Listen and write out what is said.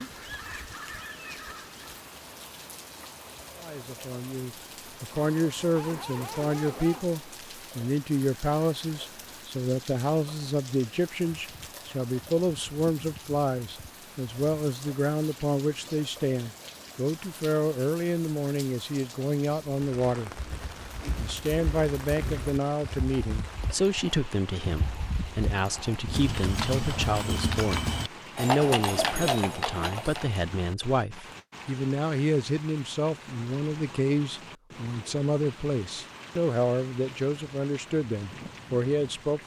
Upon you, upon your servants and upon your people, and into your palaces, so that the houses of the Egyptians shall be full of swarms of flies, as well as the ground upon which they stand. Go to Pharaoh early in the morning as he is going out on the water, and stand by the bank of the Nile to meet him. So she took them to him, and asked him to keep them till her child was born. And no one was present at the time but the headman's wife. Even now he has hidden himself in one of the caves or in some other place. Know, however, that Joseph understood them, for he had spoken